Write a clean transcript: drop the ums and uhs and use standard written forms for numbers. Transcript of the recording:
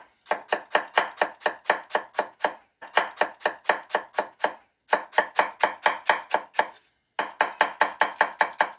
(no speech)